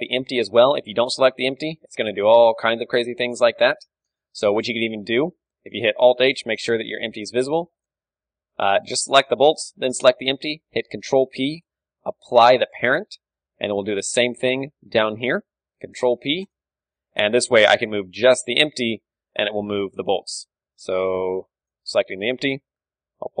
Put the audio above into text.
the empty as well. If you don't select the empty, it's going to do all kinds of crazy things like that. So what you could even do, if you hit Alt-H, make sure that your empty is visible. Just select the bolts, then select the empty, hit Control-P, apply the parent, and we'll do the same thing down here. Control-P, and this way I can move just the empty, and it will move the bolts. So selecting the empty, I'll pull